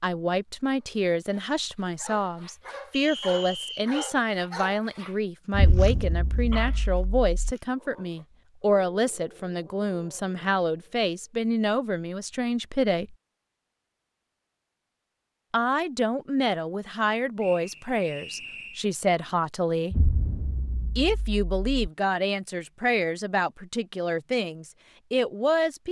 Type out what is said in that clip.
I wiped my tears and hushed my sobs, fearful lest any sign of violent grief might waken a preternatural voice to comfort me, or elicit from the gloom some hallowed face bending over me with strange pity. "I don't meddle with hired boys' prayers," she said haughtily. "If you believe God answers prayers about particular things, it was